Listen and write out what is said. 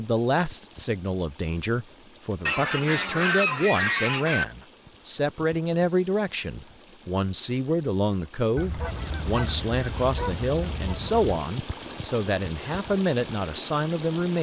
the last signal of danger, for the buccaneers turned at once and ran, separating in every direction, one seaward along the cove, one slant across the hill, and so on, so that in half a minute not a sign of them remained